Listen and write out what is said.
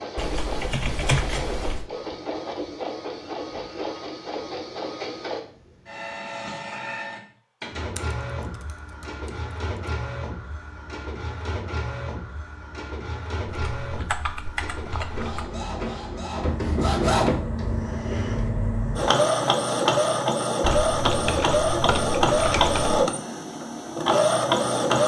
(no speech)